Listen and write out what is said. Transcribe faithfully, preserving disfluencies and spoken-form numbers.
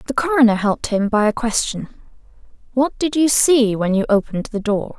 The coroner helped him by a question. "What did you see when you opened the door?"